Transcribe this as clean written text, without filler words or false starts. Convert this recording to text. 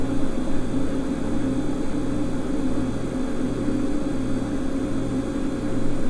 (no speech)